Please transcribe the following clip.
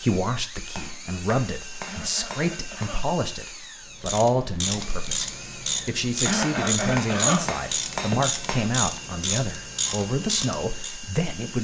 He washed the key, and rubbed it, and scraped and polished it, but all to no purpose. If she succeeded in cleansing one side, the mark came out on the other, over the snow. Then it would